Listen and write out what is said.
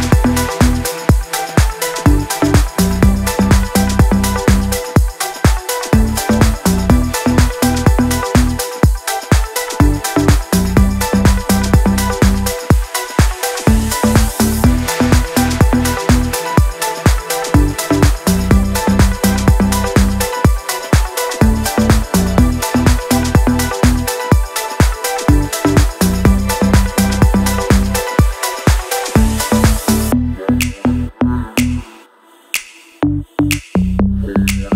(no speech)